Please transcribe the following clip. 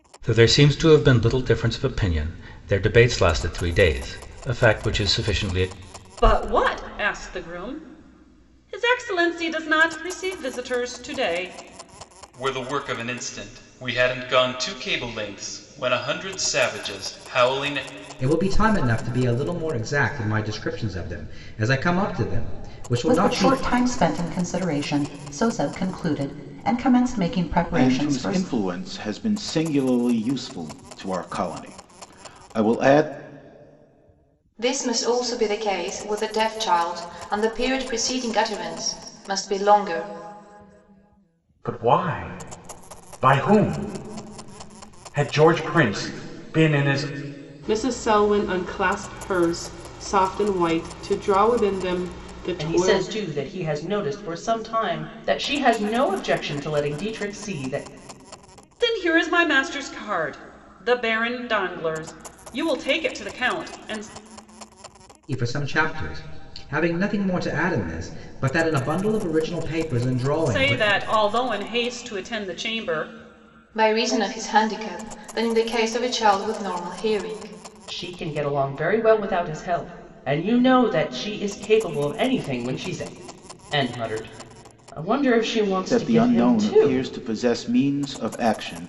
Though there seems to have been little difference of opinion, their debates lasted 3 days, a fact which is sufficiently... But what? Asked the groom. His Excellency does not receive visitors today. We're the work of an instant. We hadn't gone 2 cable lengths when 100 savages, howling... It will be time enough to be a little more exact in my descriptions of them, as I come up to them, which will not be... With the short time spent in consideration, Sosa concluded, and commenced making preparations for... Whose influence has been singularly useful to our colony. I will add... This must also be the case with the deaf child, and the period preceding utterance must be longer. But why? By whom? Had George Prince been in his... Mrs. Selwyn unclasped hers, soft and white, to draw within them the toil... And he says, too, that he has noticed for some time that she has no objection to letting Dietrich see that... Then here is my master's card, the Baron Danglars. You will take it to the Count, and... For some chapters, having nothing more to add in this, but that in a bundle of original papers and drawings... Say that, although in haste to attend the chamber... By reason of his handicap, than in the case of a child with normal hearing. She can get along very well without his help, and you know that she is capable of anything when she's... And muttered, I wonder if she wants to give him too. That the unknown appears to possess means of action